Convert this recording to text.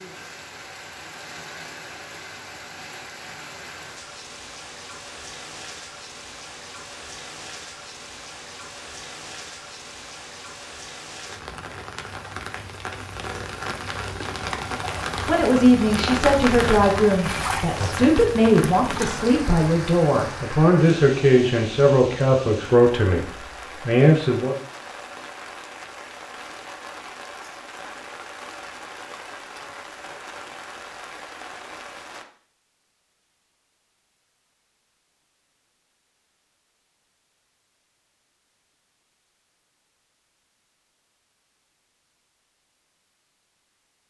When it was evening, she said to her bridegroom, "That stupid maid wants to sleep by your door." Upon this occasion, several Catholics wrote to me. I answered what